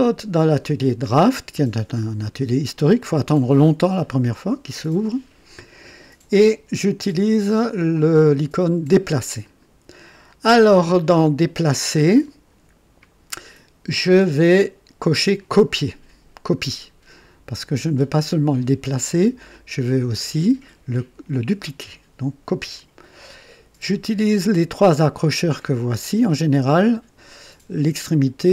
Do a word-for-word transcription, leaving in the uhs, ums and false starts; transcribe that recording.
Dans l'atelier Draft, qui est un atelier historique, il faut attendre longtemps la première fois qu'il s'ouvre. Et j'utilise l'icône déplacer. Alors dans déplacer, je vais cocher copier, copie. Parce que je ne veux pas seulement le déplacer, je vais aussi le, le dupliquer. Donc copie. J'utilise les trois accrocheurs que voici. En général, l'extrémité